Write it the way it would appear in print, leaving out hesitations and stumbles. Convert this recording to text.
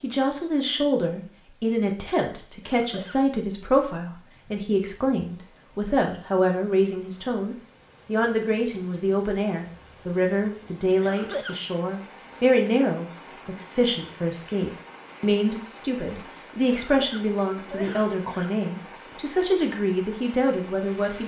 He jostled his shoulder in an attempt to catch a sight of his profile, and he exclaimed, without, however, raising his tone. Beyond the grating was the open air, the river, the daylight, the shore, very narrow, but sufficient for escape. Remained stupid. The expression belongs to the elder Corneille, to such a degree that he doubted whether what he